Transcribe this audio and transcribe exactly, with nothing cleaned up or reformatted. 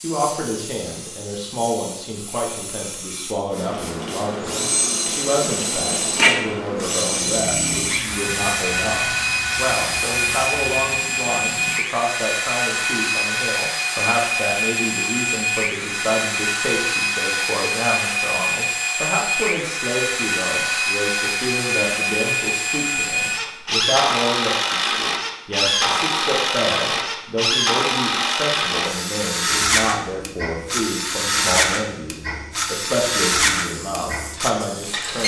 You offered his hand, and her small one seemed quite content to be swallowed up in his larger one. She was, in fact, standing over her own breast, which she would not hold off. Well, when we travel along this line, across that crown of trees on the hill, perhaps that may be the reason for the decided distaste she shows for it now, Mister Arnold. Perhaps what enslaved you, though, was the feeling that the damsel stooped to him, without knowing that she stooped. Yes, the six-foot fellow, though he may be sensible in the name, is not, therefore, free from small envy, especially if you love. Time I just turn